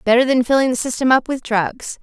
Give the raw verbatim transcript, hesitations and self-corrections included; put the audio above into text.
Better than filling the system up with drugs.